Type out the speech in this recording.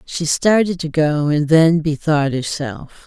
She started to go and then bethought herself.